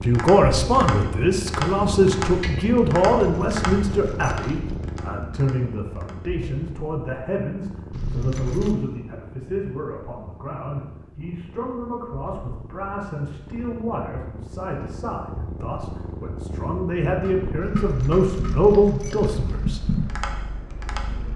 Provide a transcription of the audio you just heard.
To correspond with this, Colossus took Guildhall and Westminster Abbey, turning the foundations toward the heavens so that the roofs of the edifices were upon the ground. He strung them across with brass and steel wires from side to side, and thus, when strung, they had the appearance of most noble dulcimers.